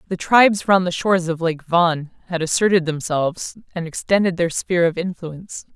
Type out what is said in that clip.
The tribes around the shores of Lake Van had asserted themselves and extended their sphere of influence.